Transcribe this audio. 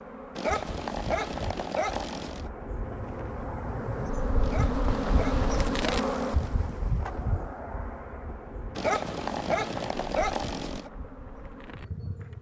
(no speech)